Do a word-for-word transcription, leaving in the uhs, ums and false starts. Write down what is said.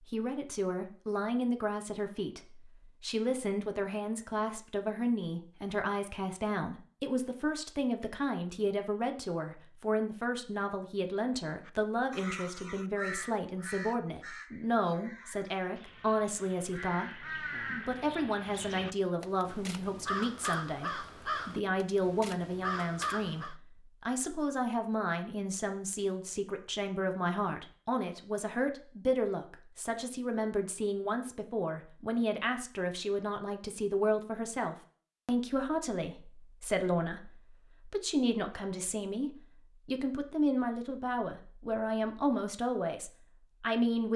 He read it to her, lying in the grass at her feet. She listened with her hands clasped over her knee and her eyes cast down. It was the first thing of the kind he had ever read to her, for in the first novel he had lent her, the love interest had been very slight and subordinate. "No," said Eric, honestly as he thought, "but everyone has an ideal of love whom he hopes to meet someday. The ideal woman of a young man's dream. I suppose I have mine in some sealed secret chamber of my heart." On it was a hurt, bitter look, such as he remembered seeing once before, when he had asked her if she would not like to see the world for herself. "Thank you heartily," said Lorna, "but you need not come to see me. You can put them in my little bower, where I am almost always. I mean